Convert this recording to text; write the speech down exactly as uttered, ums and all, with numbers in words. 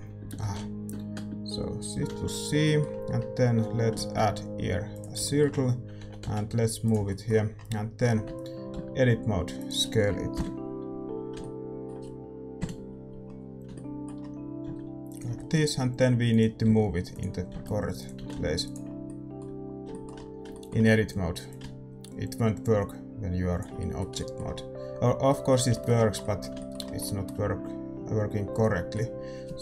Ah. So C to C, and then let's add here a circle, and let's move it here, and then edit mode, scale it. Like this, and then we need to move it in the correct place. In edit mode, it won't work when you are in object mode. Or of course it works, but it's not work, working correctly.